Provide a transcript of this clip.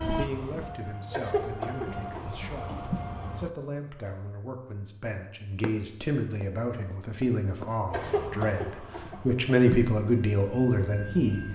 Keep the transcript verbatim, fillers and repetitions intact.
Being left to himself in the undertaker's shop, he set the lamp down on a workman's bench, and gazed timidly about him with a feeling of awe and dread, which many people a good deal older than he